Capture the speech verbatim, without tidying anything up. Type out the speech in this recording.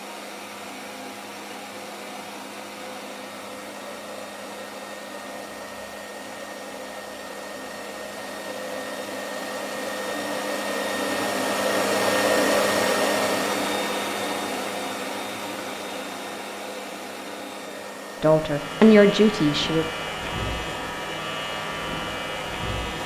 Daughter, on your duty, she